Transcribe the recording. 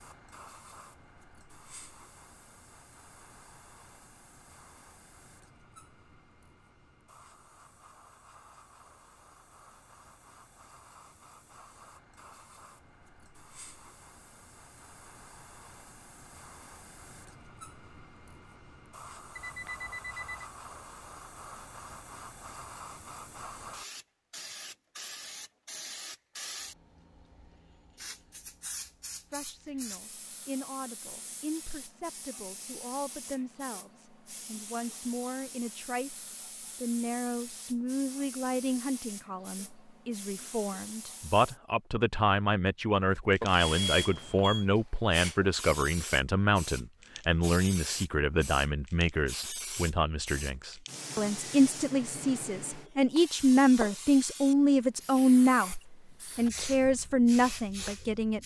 Fresh signals, inaudible, imperceptible to all but themselves, and once more, in a trice, the narrow, smoothly gliding hunting column is reformed. But up to the time I met you on Earthquake Island, I could form no plan for discovering Phantom Mountain and learning the secret of the Diamond Makers, went on Mr. Jenks. Violence instantly ceases, and each member thinks only of its own mouth, and cares for nothing but getting it